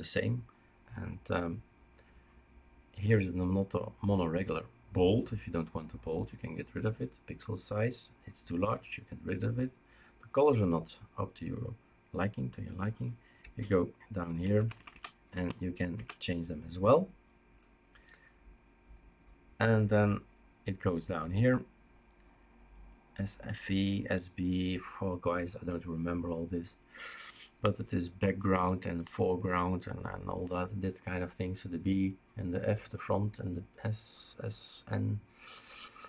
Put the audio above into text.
the same. And here is the monoregular bold. If you don't want a bold, you can get rid of it. Pixel size, it's too large, you get rid of it. The colors are not up to your liking, You go down here and you can change them as well. And then it goes down here. SFE, SB, oh guys, I don't remember all this. But it is background and foreground and all that kind of thing. So the B and the F, the front, and the S, N.